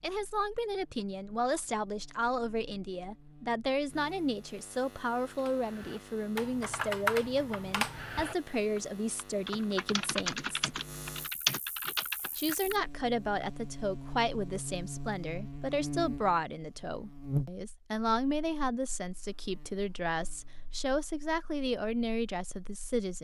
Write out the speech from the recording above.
It has long been an opinion well established all over India that there is not in nature so powerful a remedy for removing the sterility of women as the prayers of these sturdy, naked saints. Shoes are not cut about at the toe quite with the same splendor, but are still broad in the toe. And long may they have the sense to keep to their dress, show us exactly the ordinary dress of the citizen.